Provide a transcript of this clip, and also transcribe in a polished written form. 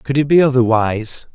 Could it be otherwise?